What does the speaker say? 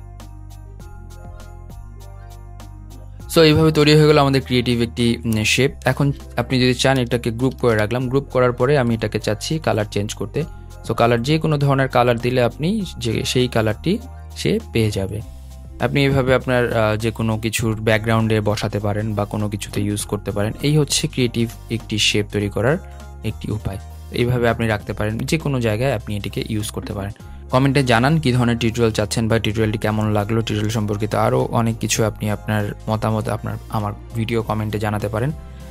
So এইভাবে তৈরি হয়ে গেল আমাদের ক্রিয়েটিভ একটি শেপ। এখন আপনি যদি চান এটাকে গ্রুপ করে রাখলাম, গ্রুপ করার পরে আমি এটাকে চাচ্ছি কালার চেঞ্জ করতে। সো কালার যে কোনো ধরনের কালার দিলে আপনি সেই কালারটি সে পেয়ে যাবে। আপনি এইভাবে আপনার যে কোনো কিছুর ব্যাকগ্রাউন্ডে বসাতে পারেন বা কোনো কিছুতে ইউজ করতে পারেন। এই হচ্ছে ক্রিয়েটিভ একটি শেপ তৈরি করার একটি উপায়। এইভাবে আপনি রাখতে পারেন, যে কোনো জায়গায় আপনি এটিকে ইউজ করতে পারেন। কমেন্টে জানান কী ধরনের টিউটোরিয়াল চাচ্ছেন বা টিউটোরিয়ালটি কেমন লাগলো। টিউটোরিয়াল সম্পর্কিত আরও অনেক কিছু আপনি আপনার মতামত আমার ভিডিও কমেন্টে জানাতে পারেন।